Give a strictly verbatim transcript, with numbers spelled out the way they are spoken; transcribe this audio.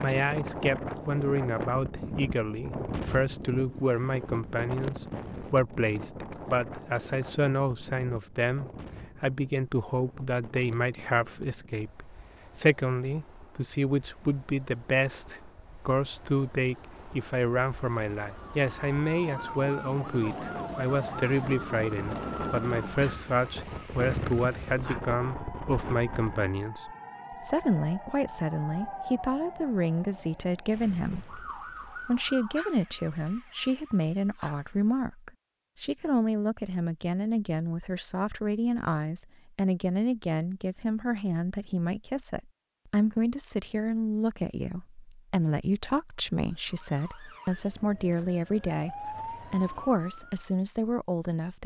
My eyes kept wandering about eagerly, first to look where my companions were placed, but as I saw no sign of them, I began to hope that they might have escaped. Secondly, to see which would be the best course to take if I ran for my life. Yes, I may as well own to it. I was terribly frightened, but my first thoughts were as to what had become of my companions. Suddenly, quite suddenly, he thought of the ring Gauzita had given him. When she had given it to him, she had made an odd remark. She could only look at him again and again with her soft, radiant eyes, and again and again give him her hand that he might kiss it. "I'm going to sit here and look at you, and let you talk to me," she said, "Princess more dearly every day." And of course, as soon as they were old enough,